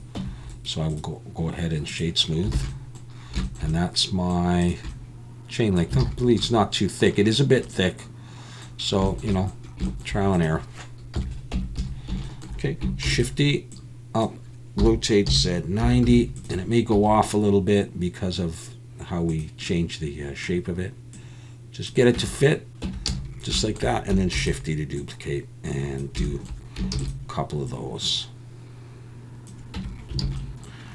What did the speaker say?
So I will go ahead and shade smooth. And that's my chain link. Hopefully it's not too thick. It is a bit thick. So, you know, trial and error. Okay, Shift-D up rotates at 90, and it may go off a little bit because of how we change the shape of it. Just get it to fit, just like that, and then Shift-D to duplicate and do a couple of those.